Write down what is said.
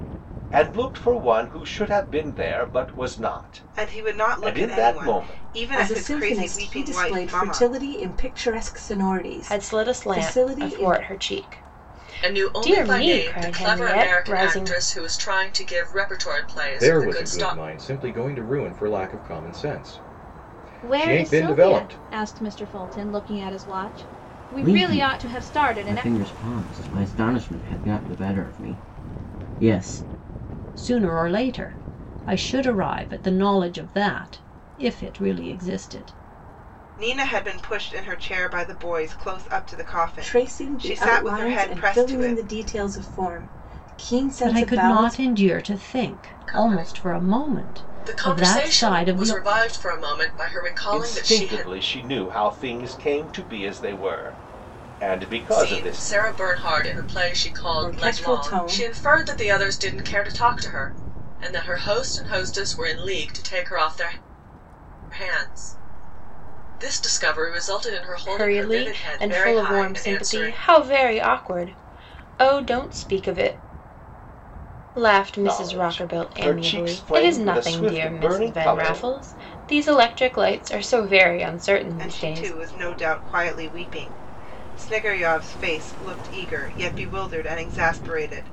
and looked for one who should have been there but was not. And he would not look at anyone, moment, even as his crazy weeping wife, displayed Mama, fertility in picturesque sonorities, had slid a slant athwart her cheek. And knew only by name the clever American actress who was trying to give repertory plays there was a good mind simply going to ruin for lack of common sense. Where she ain't been developed, asked Mr. Fulton, looking at his watch. We really ought to have started an... My fingers paused as my astonishment had gotten the better of me. Yes, sooner or later, I should arrive at the knowledge of that, if it really existed. Nina had been pushed in her chair by the boys close up to the coffin. Tracing the outlines and filling in the details of form. Keen sense of balance. But I could not endure to think, almost for a moment, the conversation was revived for a moment by her recalling that she knew how things came to be as they were. And because of this, Sarah Bernhardt in her play she called Let Long, she inferred that the others didn't care to talk to her, and that her host and hostess were in league to take her off their hands. This discovery resulted in her holding her vivid head and very full of warm sympathy. How very awkward. Oh, don't speak of it, laughed Mrs. Rockerbilt amiably. It is nothing, dear Mrs. Van Raffles. These electric lights are so very uncertain these days. And she, too, was no doubt quietly weeping. Snegiryov's face looked eager, yet bewildered and exasperated.